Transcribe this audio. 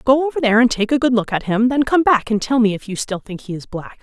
Go over there and take a good look at him, then come back and tell me if you still think he is black.